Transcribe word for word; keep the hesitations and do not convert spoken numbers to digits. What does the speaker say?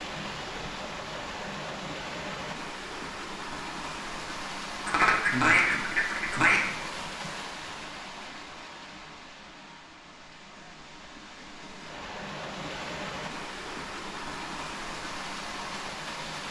Baik, baik.